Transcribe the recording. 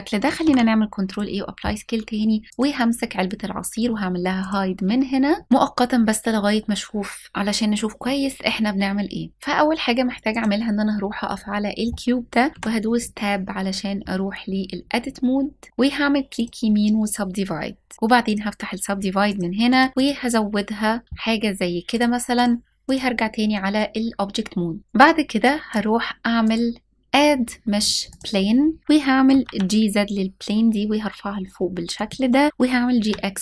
لده خلينا نعمل كنترول ايه وابلاي سكيل تاني، وهمسك علبة العصير وهعمل لها هايد من هنا مؤقتا بس لغاية ما اشوف، علشان نشوف كويس احنا بنعمل ايه. فاول حاجة محتاجة اعملها ان انا هروح اقف على الكيوب ده وهدوس تاب علشان اروح للاديت مود، وهعمل كليك يمين وسب ديفايد، وبعدين هفتح السب ديفايد من هنا وهزودها حاجة زي كده مثلا، وهرجع تاني على الاوبجكت مود. بعد كده هروح اعمل add mesh plane، وهعمل GZ للبلين دي وهرفعها لفوق بالشكل ده، وهعمل GX